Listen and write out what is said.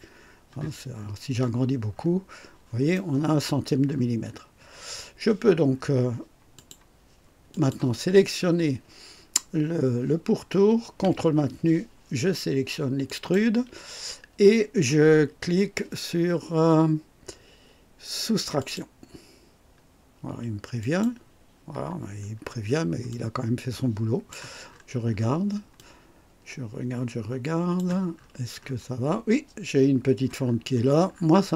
Si j'agrandis beaucoup, vous voyez, on a 1 centième de millimètre. Je peux donc maintenant sélectionner le pourtour, contrôle maintenu, je sélectionne l'extrude et je clique sur soustraction. Voilà, il me prévient. Voilà, il me prévient, mais il a quand même fait son boulot. Je regarde. Est-ce que ça va? Oui, j'ai une petite fente qui est là. Moi, ça